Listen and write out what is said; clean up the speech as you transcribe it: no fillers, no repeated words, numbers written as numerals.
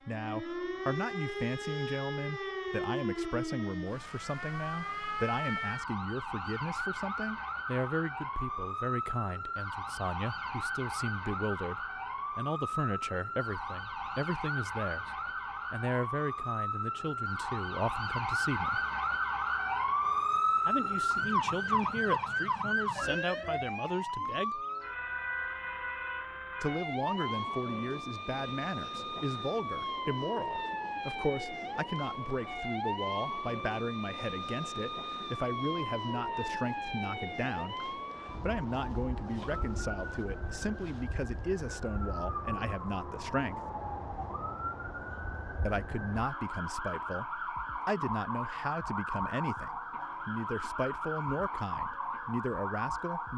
Now, are not you fancying, gentlemen, that I am expressing remorse for something now? That I am asking your forgiveness for something? They are very good people, very kind, answered Sonia, who still seemed bewildered. And all the furniture, everything is theirs. And they are very kind, and the children, too, often come to see me. Haven't you seen children here at street corners sent out by their mothers to beg? To live longer than 40 years is bad manners, is vulgar, immoral. Of course, I cannot break through the wall by battering my head against it if I really have not the strength to knock it down. But I am not going to be reconciled to it simply because it is a stone wall and I have not the strength. That I could not become spiteful, I did not know how to become anything, neither spiteful nor kind, neither a rascal